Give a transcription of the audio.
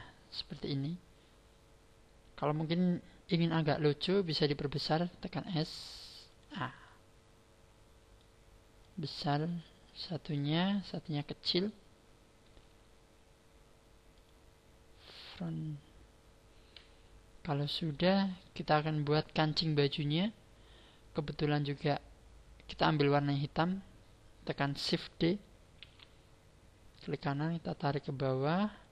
seperti ini. Kalau mungkin ingin agak lucu bisa diperbesar, tekan S. Besar satunya kecil. Front. Kalau sudah, kita akan buat kancing bajunya. Kebetulan juga kita ambil warna hitam, tekan Shift D, klik kanan, kita tarik ke bawah,